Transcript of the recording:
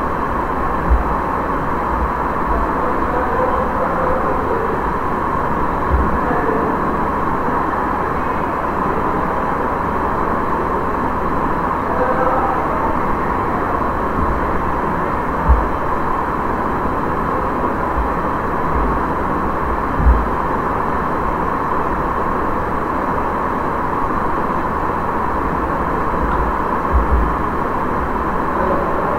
(no speech)